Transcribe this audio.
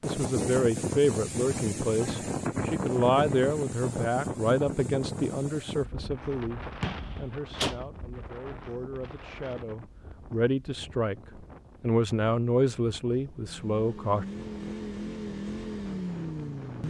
This was a very favorite lurking place. She could lie there with her back right up against the undersurface of the leaf and her snout on the very border of its shadow, ready to strike, and was now noiselessly, with slow caution,